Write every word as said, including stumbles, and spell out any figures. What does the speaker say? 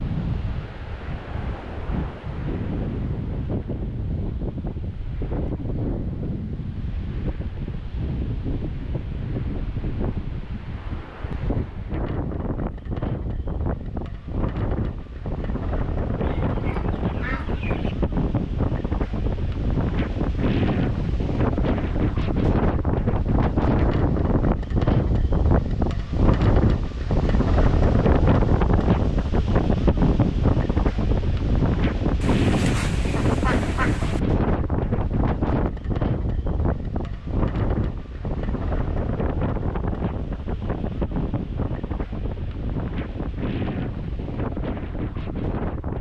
(no speech)